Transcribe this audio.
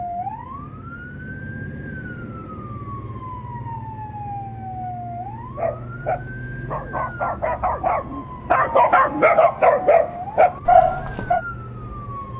(no speech)